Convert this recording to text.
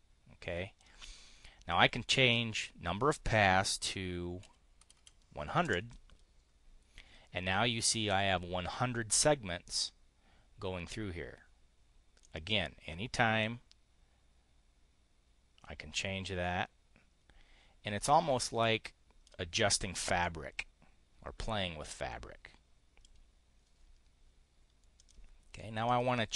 Okay. Now I can change number of pass to 100, and now you see I have 100 segments going through here. Again, anytime I can change that, and it's almost like adjusting fabric or playing with fabric. Okay, now I want to